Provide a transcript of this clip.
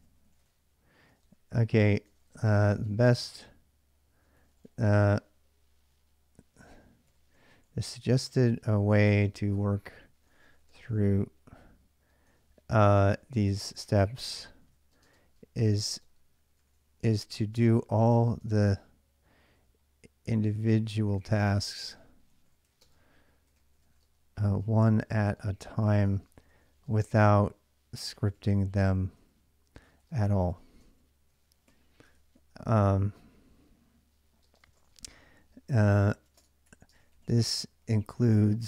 Okay, best the suggested way to work through these steps is to do all the individual tasks one at a time without scripting them at all. This includes